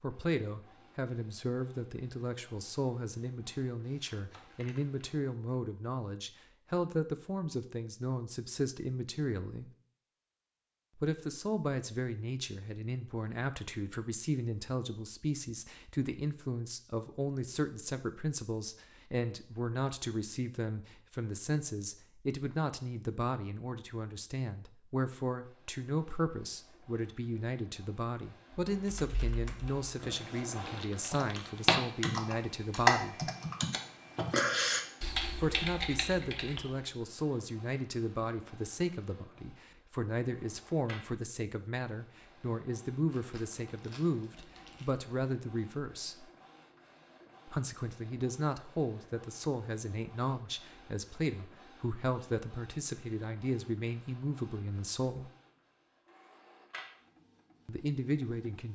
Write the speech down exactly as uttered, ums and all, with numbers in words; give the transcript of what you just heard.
For Plato, having observed that the intellectual soul has an immaterial nature and an immaterial mode of knowledge, held that the forms of things known subsist immaterially. But if the soul by its very nature had an inborn aptitude for perceiving intelligible species through the influence of only certain separate principles, and were not to receive them from the senses, it would not need the body in order to understand; wherefore to no purpose would it be united to the body. But in this opinion no sufficient reason can be assigned for the soul being united to the body. For it cannot be said that the intellectual soul is united to the body for the sake of the body, for neither is form for the sake of matter, nor is the mover for the sake of the moved, but rather the reverse. Consequently he does not hold that the soul has innate knowledge, as Plato, who held that the participated ideas remain immovably in the soul. The individuating